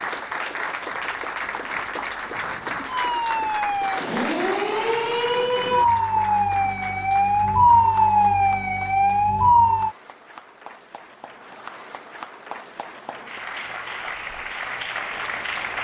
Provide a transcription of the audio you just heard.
(no speech)